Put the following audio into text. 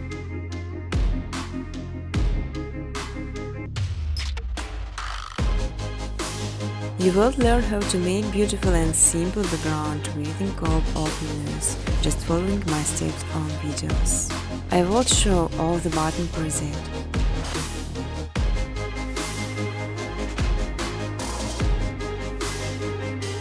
You will learn how to make beautiful and simple background with Inkope openers, just following my steps on videos. I will show all the button preset.